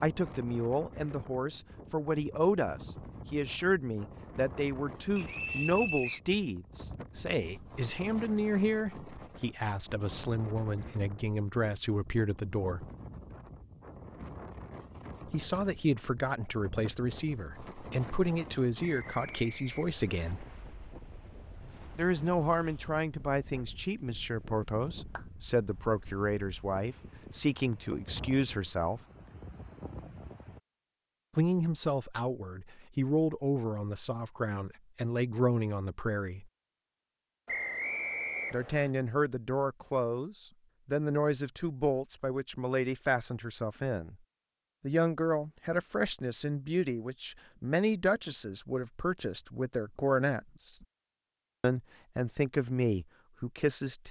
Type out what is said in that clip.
I took the mule and the horse for what he owed us. He assured me that they were 2 noble steeds." "Say, is Hamden near here?" he asked of a slim woman in a gingham dress who appeared at the door. He saw that he had forgotten to replace the receiver, and putting it to his ear caught Casey's voice again. "There is no harm in trying to buy things cheap, Monsieur Porthos," said the procurator's wife, seeking to excuse herself. Flinging himself outward, he rolled over on the soft ground and lay groaning on the prairie. D'Artagnan heard the door close, then the noise of 2 bolts by which Milady fastened herself in. The young girl had a freshness and beauty which many duchesses would have purchased with their coronets. "And think of me, who kisses